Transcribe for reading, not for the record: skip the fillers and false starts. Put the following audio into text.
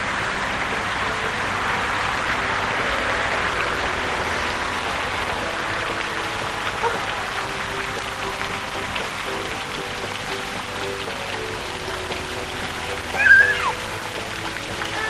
(no speech)